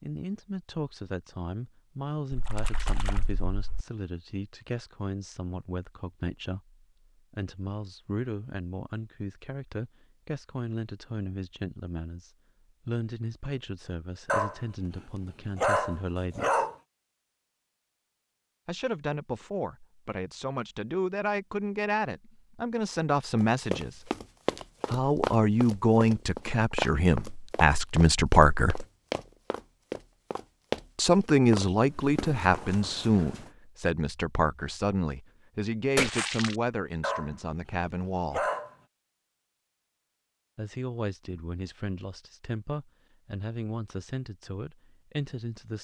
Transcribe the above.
In the intimate talks of that time, Miles imparted something of his honest solidity to Gascoigne's somewhat weathercock nature, and to Miles's ruder and more uncouth character, Gascoigne lent a tone of his gentler manners, learned in his pagehood service as attendant upon the Countess and her ladies. I should have done it before, but I had so much to do that I couldn't get at it. I'm going to send off some messages. How are you going to capture him? Asked Mr. Parker. Something is likely to happen soon, said Mr. Parker suddenly, as he gazed at some weather instruments on the cabin wall. As he always did when his friend lost his temper, and having once assented to it, entered into the